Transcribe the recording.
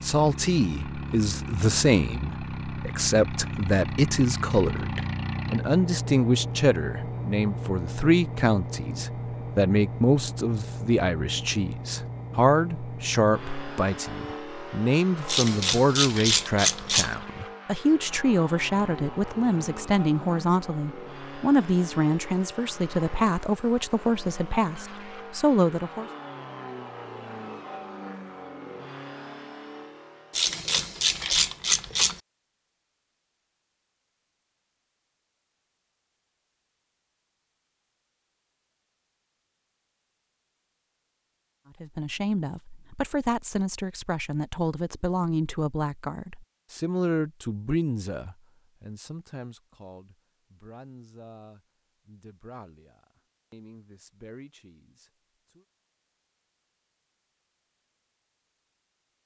Saltee is the same, except that it is colored, an undistinguished cheddar named for the 3 counties that make most of the Irish cheese. Hard, sharp, biting, named from the border racetrack town. A huge tree overshadowed it with limbs extending horizontally. One of these ran transversely to the path over which the horses had passed, so low that a horse... have been ashamed of, but for that sinister expression that told of its belonging to a blackguard. Similar to brinza, and sometimes called branza de Bralia, naming this berry cheese